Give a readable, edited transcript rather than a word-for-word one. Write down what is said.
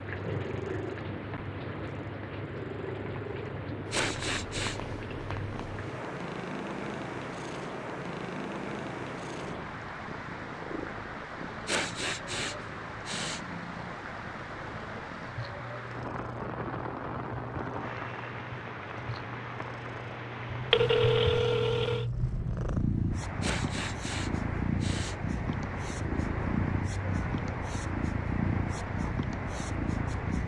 (no speech)